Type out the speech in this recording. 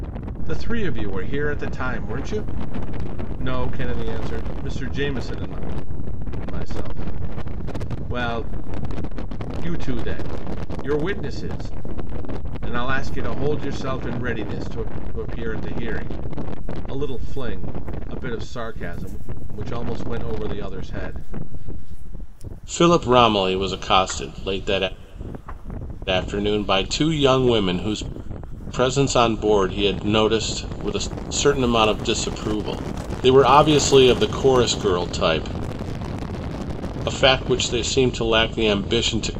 The three of you were here at the time, weren't you? No, Kennedy answered. Mr. Jameson and myself. Well, you two then. You're witnesses. And I'll ask you to hold yourself in readiness to appear at the hearing. A little fling, a bit of sarcasm, which almost went over the other's head. Philip Romilly was accosted late that afternoon by two young women whose presence on board he had noticed with a certain amount of disapproval. They were obviously of the chorus girl type, a fact which they seemed to lack the ambition to